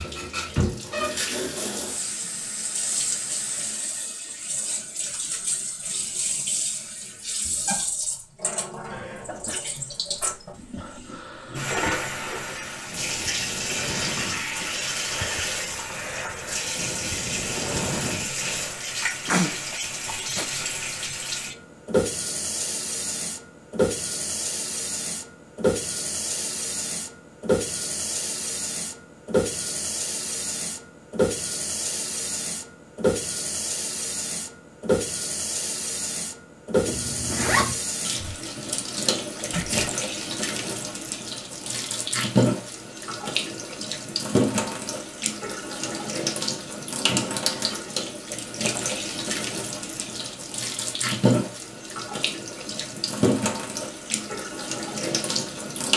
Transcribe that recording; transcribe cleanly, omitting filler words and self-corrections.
(no speech)